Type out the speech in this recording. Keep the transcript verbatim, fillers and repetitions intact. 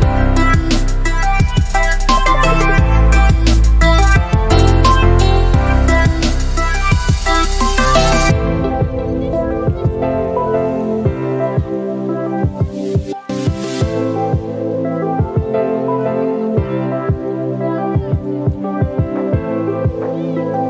(no speech)